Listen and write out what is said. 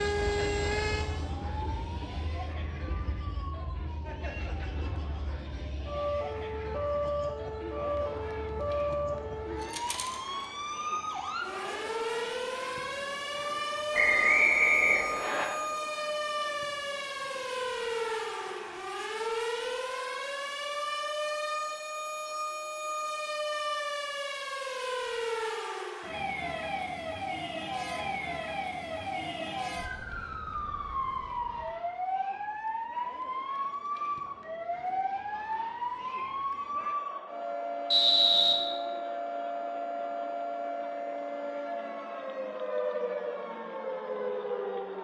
(no speech)